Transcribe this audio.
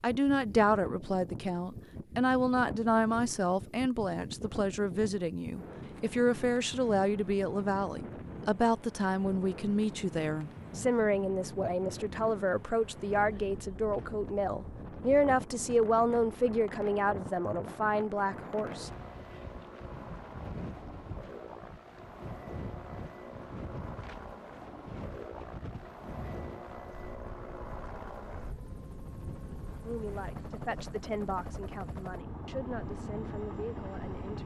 "I do not doubt it," replied the Count, "and I will not deny myself and Blanche the pleasure of visiting you, if your affairs should allow you to be at La Vallée, about the time when we can meet you there." Simmering in this way, Mr. Tulliver approached the yard gates of Dorlcote Mill, near enough to see a well-known figure coming out of them on a fine black horse. Gloomy light, to fetch the tin box and count the money, should not descend from the vehicle and enter